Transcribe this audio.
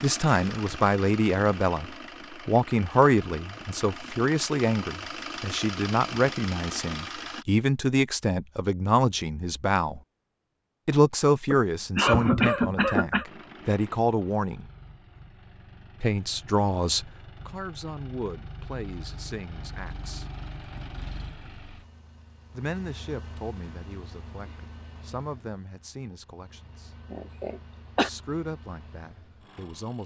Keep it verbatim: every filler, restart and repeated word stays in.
This time it was by Lady Arabella, walking hurriedly and so furiously angry that she did not recognize him, even to the extent of acknowledging his bow. It looked so furious and so intent on attack that he called a warning. Paints, draws, carves on wood, plays, sings, acts. The men in the ship told me that he was a collector. Some of them had seen his collections. Okay. Screwed up like that, it was almost